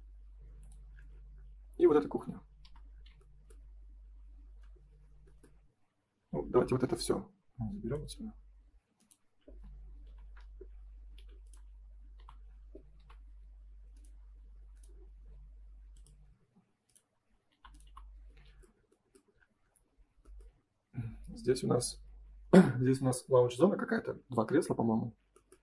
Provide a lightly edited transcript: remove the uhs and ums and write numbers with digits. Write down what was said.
И вот эта кухня. Ну, давайте вот это все заберем отсюда. Здесь у нас лаунж-зона какая-то, 2 кресла, по-моему.